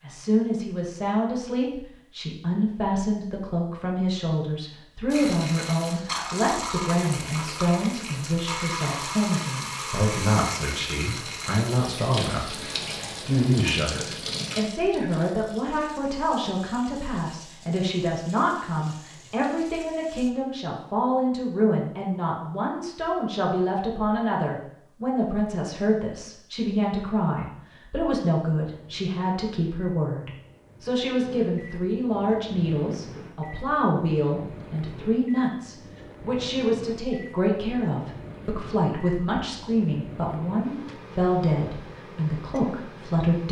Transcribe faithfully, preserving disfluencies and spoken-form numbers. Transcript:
As soon as he was sound asleep, she unfastened the cloak from his shoulders, threw it on her own, left the ground and stones, and wished herself home again. "Hope not," said she. "I am not strong enough. You need to shut it. And say to her that what I foretell shall come to pass, and if she does not come, everything in the kingdom shall fall into ruin, and not one stone shall be left upon another." When the princess heard this, she began to cry, but it was no good. She had to keep her word. So she was given three large needles, a plow wheel, and three nuts, which she was to take great care of. Took flight with much screaming, but one fell dead, and the cloak fluttered down.